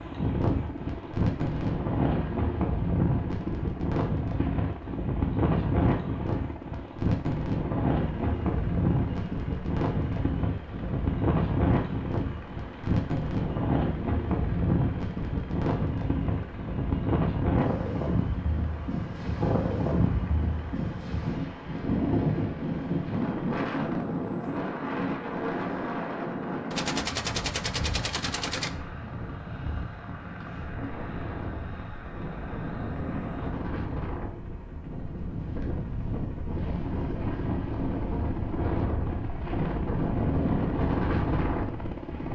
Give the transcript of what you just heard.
(no speech)